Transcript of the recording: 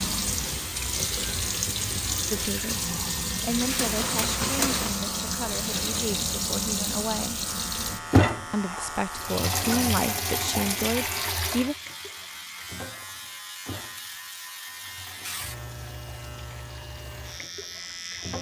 and mentioned how strangely Mr. Cutter had behaved before he went away. And of the spectacle of human life that she enjoyed, even